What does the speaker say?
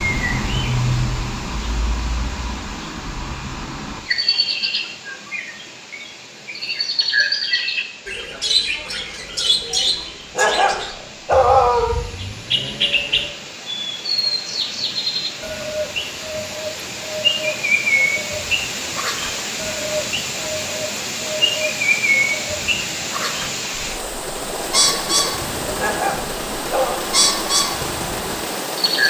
(no speech)